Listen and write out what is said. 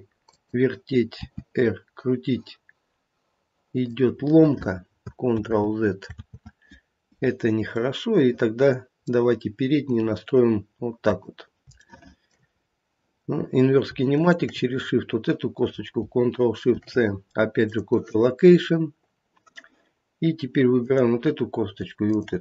вертеть R, крутить, идет ломка, Ctrl-Z. Это нехорошо, и тогда давайте передний настроим вот так вот. Inverse Kinematic через Shift, вот эту косточку Ctrl-Shift-C, опять же Copy Location. И теперь выбираем вот эту косточку и вот эту.